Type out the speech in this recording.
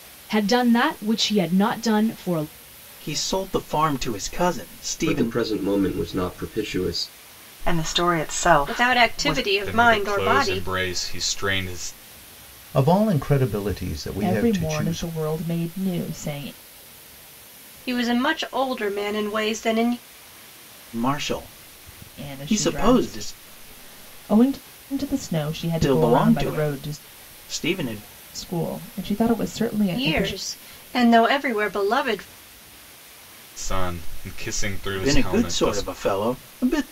had done that which he had not done for a... He sold the farm to his cousin, Stephen. But the present moment was not propitious. And the story itself, without activity of mind or body. Embrace, he strained his... Of all incredibilities that we have to choose... Every morn is the world made new, saying... He was a much older man in ways than in... Marshall. And he supposed his... Owing to the snow, she had to go around by the road to Stephen had school, and she thought it was certainly a... Years, and though everywhere beloved... Son, and kissing through his helmet... Been a good sort of a fellow, a bit